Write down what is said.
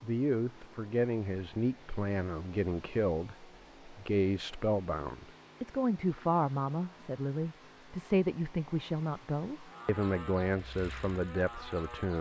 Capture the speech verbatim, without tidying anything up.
The youth, forgetting his neat plan of getting killed, gazed spellbound. "It's going too far, Mama," said Lily, "to say that you think we shall not go." Gave him a glance as from the depths of a tomb.